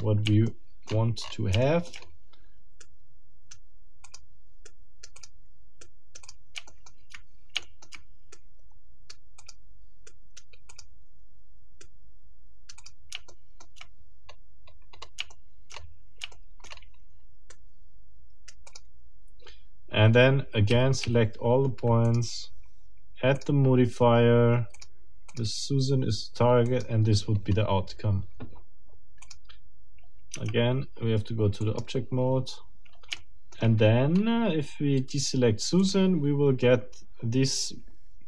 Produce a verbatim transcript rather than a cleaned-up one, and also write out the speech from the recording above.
what we want to have. And then again select all the points, add the modifier, the Susan is the target, and this would be the outcome. Again, we have to go to the object mode, and then uh, if we deselect Susan, we will get this